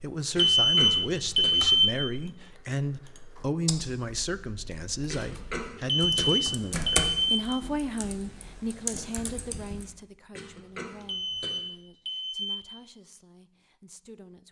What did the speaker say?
It was Sir Simon's wish that we should marry, and owing to my circumstances, I had no choice in the matter. In Halfway Home, Nicholas handed the reins to the coachman and ran for a moment to Natasha's sleigh and stood on its